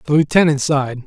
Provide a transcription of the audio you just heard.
The lieutenant sighed.